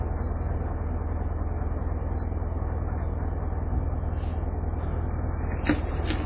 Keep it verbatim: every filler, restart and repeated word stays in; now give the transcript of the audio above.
(no speech)